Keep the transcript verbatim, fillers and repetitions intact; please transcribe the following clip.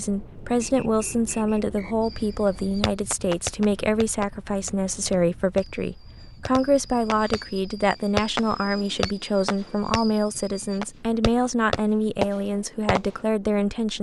President Wilson summoned the whole people of the United States to make every sacrifice necessary for victory. Congress by law decreed that the National Army should be chosen from all male citizens and males not enemy aliens who had declared their intention